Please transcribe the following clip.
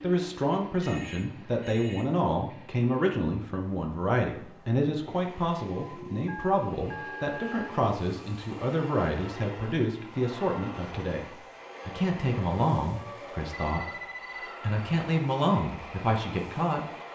There is strong presumption that they one and all came originally from one variety, and it is quite possible, nay probable, that different crosses into other varieties have produced the assortment of today. "I can't take 'em along," Chris thought, "and I can't leave 'em alone if I should get caught."